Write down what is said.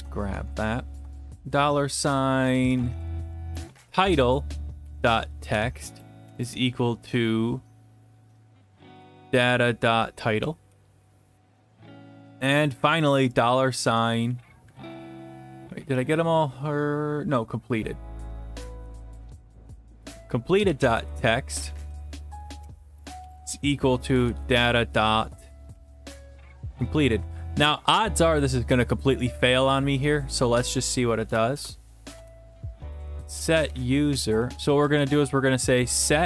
Grab that. $, title.text is equal to data.title. And finally, $. Wait, did I get them all? No, completed. Completed.text is equal to data.completed. Now, odds are this is going to completely fail on me here, so let's just see what it does. Set user. So what we're going to do is we're going to say set